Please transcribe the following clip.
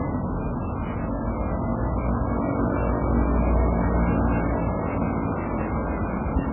(no speech)